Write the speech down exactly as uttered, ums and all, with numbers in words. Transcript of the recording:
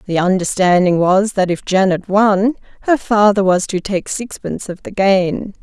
The understanding was that if Janet won, her father was to take sixpence of the gain.